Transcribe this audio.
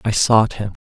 I sought him.